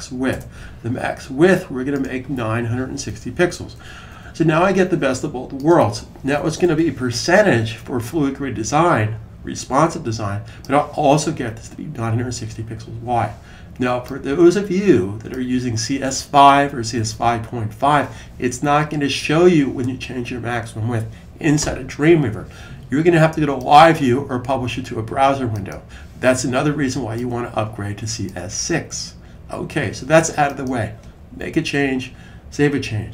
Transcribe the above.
width. The max width, we're going to make 960 pixels. So now I get the best of both worlds. Now it's going to be a percentage for fluid grid design, responsive design, but I'll also get this to be 960 pixels wide. Now, for those of you that are using CS5 or CS5.5, it's not going to show you when you change your maximum width inside of Dreamweaver. You're going to have to go to Live View or publish it to a browser window. That's another reason why you want to upgrade to CS6. Okay, so that's out of the way. Make a change, save a change.